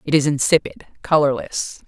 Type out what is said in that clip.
It is insipid, colorless,